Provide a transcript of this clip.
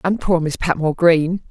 and poor Miss Patmore Green.